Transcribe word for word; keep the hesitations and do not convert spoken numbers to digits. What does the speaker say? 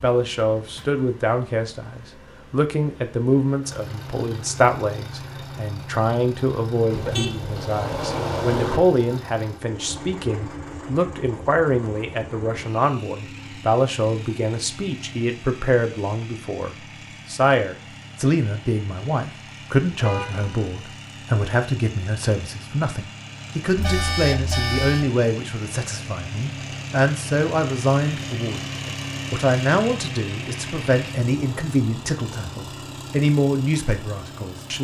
Balashov stood with downcast eyes, looking at the movements of Napoleon's stout legs, and trying to avoid meeting his eyes. When Napoleon, having finished speaking, looked inquiringly at the Russian envoy, Balashov began a speech he had prepared long before. "Sire, Zelina, being my wife, couldn't charge me her board, and would have to give me her services for nothing. He couldn't explain it in the only way which would satisfy me, and so I resigned the war. What I now want to do is to prevent any inconvenient tittle-tattle, any more newspaper articles,